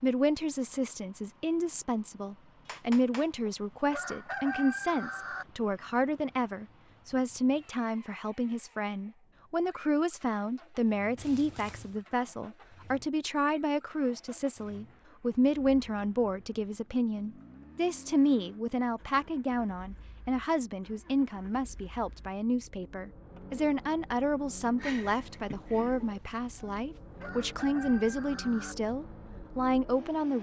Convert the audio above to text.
Midwinter's assistance is indispensable, and Midwinter is requested and consents to work harder than ever so as to make time for helping his friend. When the crew is found, the merits and defects of the vessel are to be tried by a cruise to Sicily, with Midwinter on board to give his opinion. This to me, with an alpaca gown on, and a husband whose income must be helped by a newspaper. Is there an unutterable something left by the horror of my past life, which clings invisibly to me still, lying open on the